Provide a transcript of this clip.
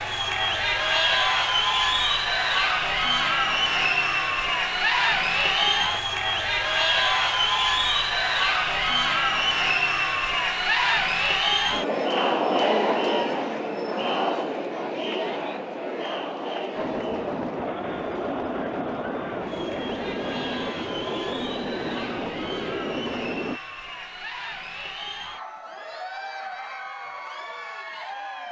(no speech)